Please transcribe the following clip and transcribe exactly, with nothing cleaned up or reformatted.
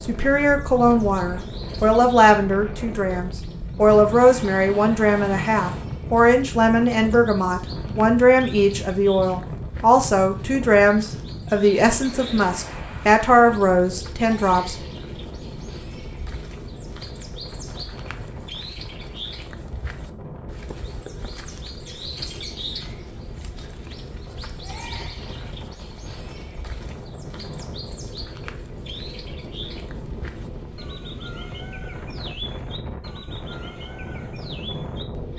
Superior cologne water. Oil of lavender, two drams. Oil of rosemary, one dram and a half. Orange, lemon, and bergamot, one dram each of the oil. Also, two drams of the essence of musk. Attar of rose, ten drops.